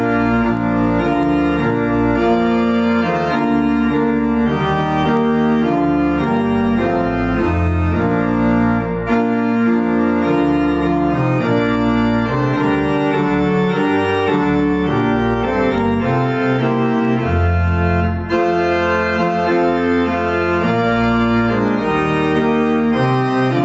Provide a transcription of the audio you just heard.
(no speech)